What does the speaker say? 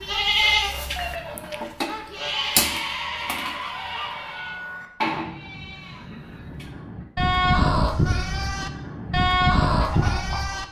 (no speech)